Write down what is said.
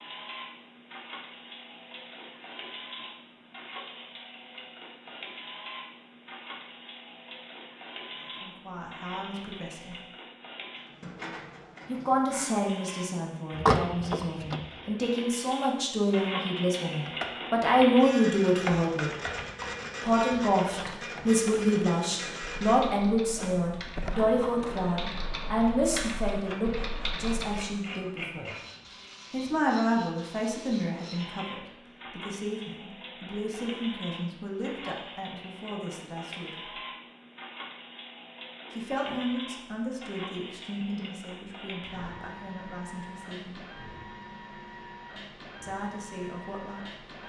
Arms progressing. You've gone to sell Mr. Sanford, replied Mrs. Orton, and taking so much to a young heedless woman. But I know you do it for her good. Thornton coughed, Miss Woodley blushed, Lord Elwood sneered, Dorriforth frowned, and Miss Felden looked just as she did before. Since my arrival, the face of the mirror had been covered, but this evening the blue silken curtains were looped up, and it was before this that I stood. She felt and understood the extreme intimacy which would be implied by her not rising to receive him. Desire to see of what life